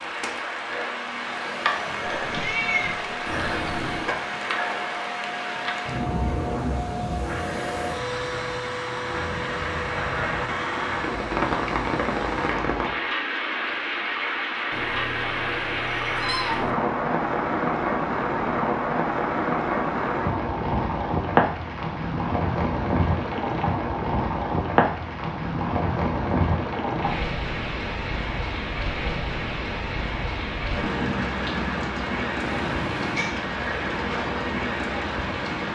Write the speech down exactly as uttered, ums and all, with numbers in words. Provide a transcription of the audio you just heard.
(no speech)